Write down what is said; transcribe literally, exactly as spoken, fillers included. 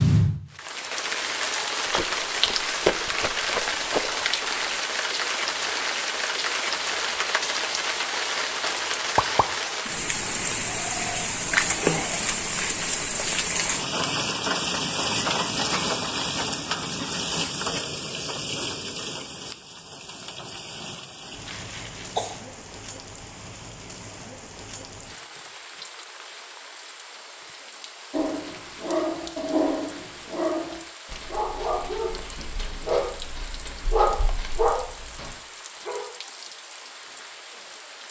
(no speech)